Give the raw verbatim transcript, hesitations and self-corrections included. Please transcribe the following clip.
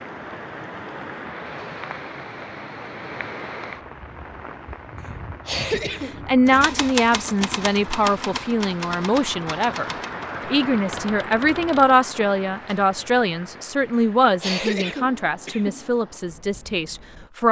And not in the absence of any powerful feeling or emotion whatever. Eagerness to hear everything about Australia and Australians certainly was in pleasing contrast to Miss Phillips's distaste for